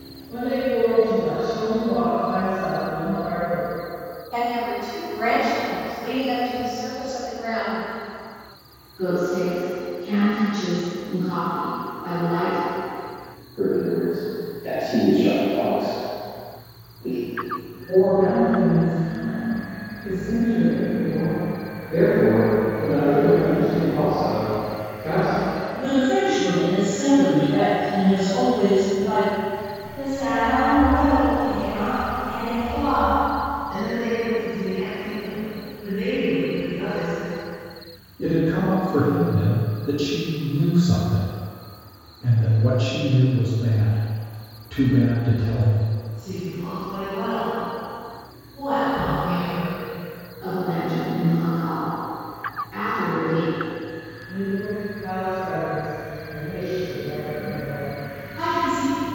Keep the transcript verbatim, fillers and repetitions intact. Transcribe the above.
When they boil too much, only water climbs up one part over. And there were two branch lines leading up to the surface of the ground. Goat sticks, catfishes, and coffee by the light. Herbivores. That teeny sharp fox. Or mountains. Essentially, therefore, without really understanding also, gossip. The Frenchwoman is seldom direct and is always like, the sound came up and it flopped. And then they go to the acting, the baby, the others. It had come up for him that she knew something, and that what she knew was bad. Too bad to tell him. See, quite well. What a of legend in Hong Kong. Afterward, he